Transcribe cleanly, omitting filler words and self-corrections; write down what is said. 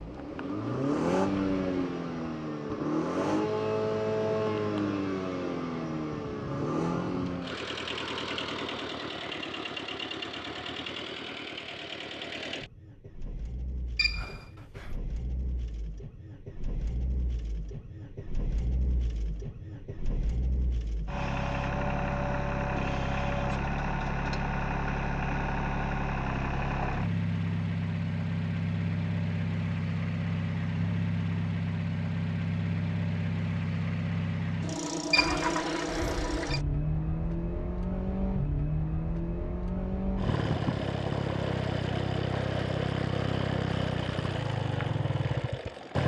(no speech)